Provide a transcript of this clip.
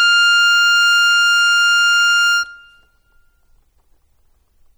(no speech)